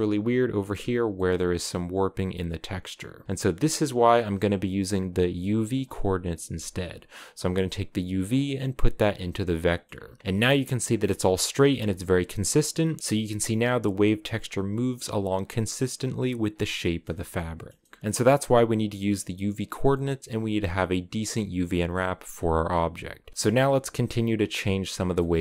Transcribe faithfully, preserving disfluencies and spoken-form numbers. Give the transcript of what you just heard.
really weird over here where there is some warping in the texture. And so this is why I'm going to be using the U V coordinates instead. So I'm going to take the U V and put that into the vector. And now you can see that it's all straight and it's very consistent. So you can see now the wave texture moves along consistently with the shape of the fabric. And so that's why we need to use the U V coordinates, and we need to have a decent U V unwrap for our object. So now let's continue to change some of the wave